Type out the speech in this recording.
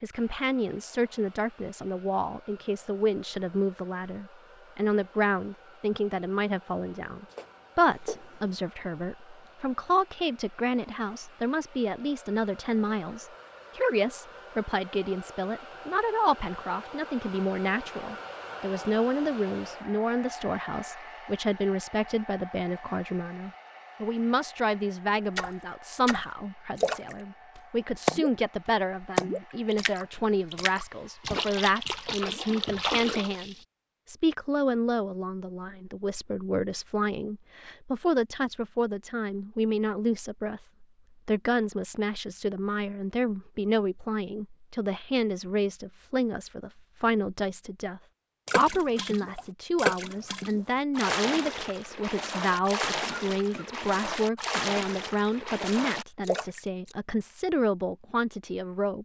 His companions searched in the darkness on the wall in case the wind should have moved the ladder, and on the ground, thinking that it might have fallen down. "But," observed Herbert, "from Claw Cave to Granite House there must be at least another 10 miles." "Curious," replied Gideon Spilett. "Not at all, Pencroft. Nothing can be more natural." There was no one in the rooms, nor in the storehouse, which had been respected by the band of Quadrumana. "But we must drive these vagabonds out somehow," cried the sailor. "We could soon get the better of them, even if there are 20 of the rascals, but for that we must meet them hand to hand." "Speak low and low along the line the whispered word is flying. Before the touch, before the time, we may not lose a breath. Their guns must smash us to the mire, and there be no replying, till the hand is raised to fling us for the final dice to death." The operation lasted 2 hours, and then not only the case, with its valves, its springs, its brasswork that lay on the ground, but the net, that is to say, a considerable quantity of rope,